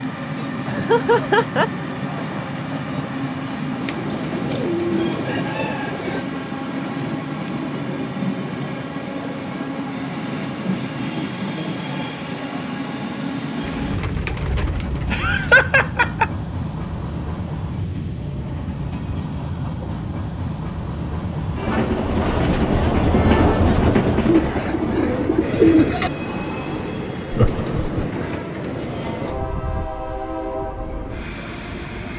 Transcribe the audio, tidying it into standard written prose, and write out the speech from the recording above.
(no speech)